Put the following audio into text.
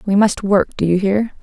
We must work, do you hear?